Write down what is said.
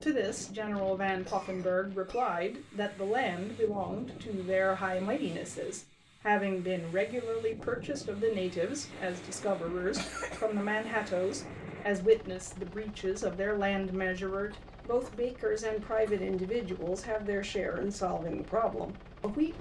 To this, General Van Poffenburgh replied that the land belonged to their high mightinesses, having been regularly purchased of the natives, as discoverers, from the Manhattoes, as witness the breaches of their land measurer. Both bakers and private individuals have their share in solving the problem. A wheat